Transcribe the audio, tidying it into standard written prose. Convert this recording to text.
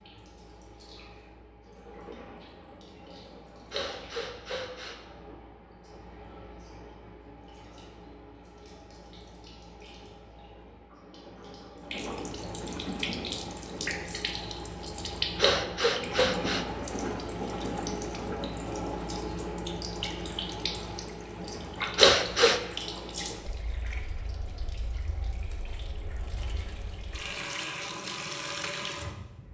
(no speech)